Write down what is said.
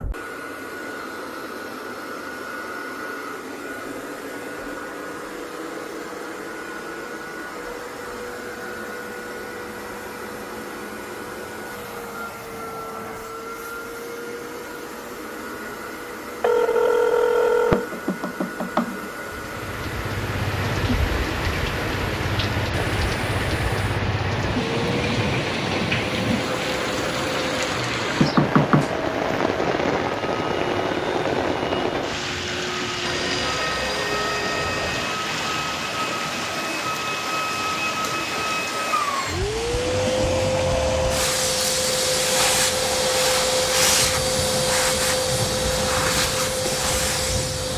(no speech)